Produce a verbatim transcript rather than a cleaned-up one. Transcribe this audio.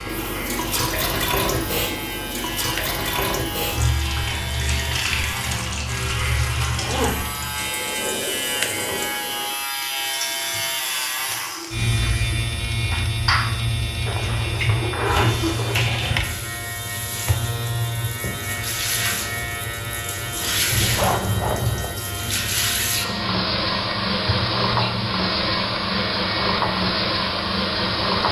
(no speech)